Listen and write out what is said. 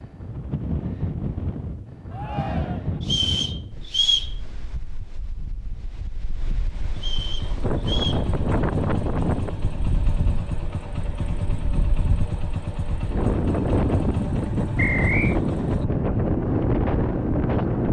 (no speech)